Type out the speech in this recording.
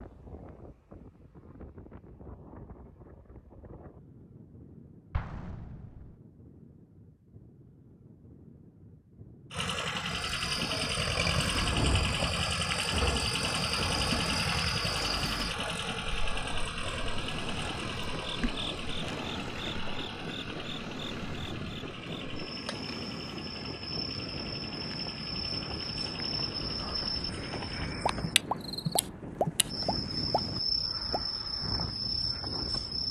(no speech)